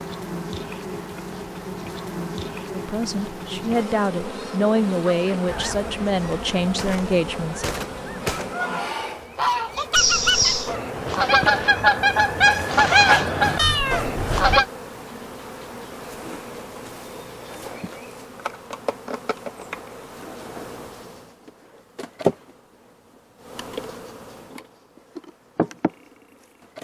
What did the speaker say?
For the present, she had doubted, knowing the way in which such men will change their engagements.